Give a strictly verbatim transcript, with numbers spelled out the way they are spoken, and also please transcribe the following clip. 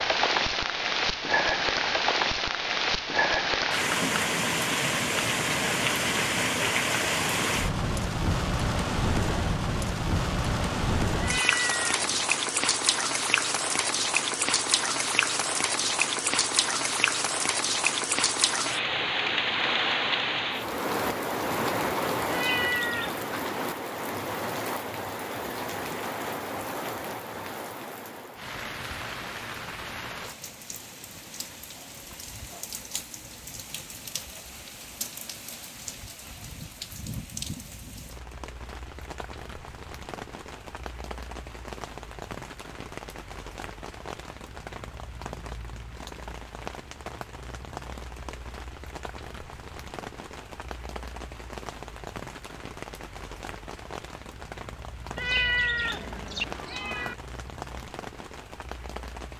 (no speech)